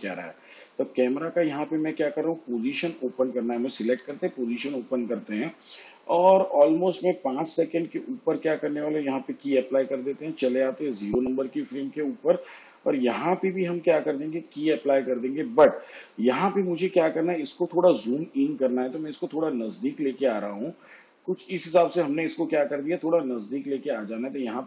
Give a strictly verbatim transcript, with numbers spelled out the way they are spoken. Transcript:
कह रहा है। तो कैमरा का यहाँ पे मैं क्या कर रहा हूँ, पोजीशन ओपन करना है, हमें सिलेक्ट करते हैं, पोजीशन ओपन करते हैं और ऑलमोस्ट में पांच सेकंड के ऊपर क्या करने वाले, यहाँ पे की अप्लाई कर देते हैं, चले आते हैं जीरो नंबर की फ्रेम के ऊपर और यहाँ पे भी हम क्या कर देंगे, की अप्लाई कर देंगे। बट यहाँ पे मुझे क्या करना है, इसको थोड़ा जूम इन करना है, तो मैं इसको थोड़ा नजदीक लेके आ रहा हूँ। कुछ इस हिसाब से हमने इसको क्या कर दिया, थोड़ा नजदीक लेके आ जाना है। तो यहाँ